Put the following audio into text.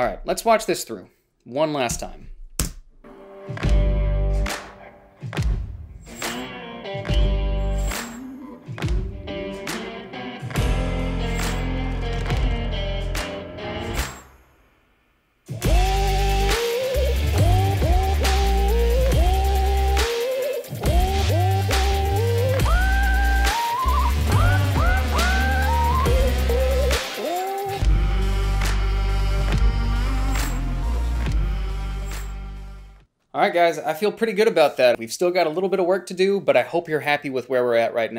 All right, let's watch this through one last time. All right, guys, I feel pretty good about that. We've still got a little bit of work to do, but I hope you're happy with where we're at right now.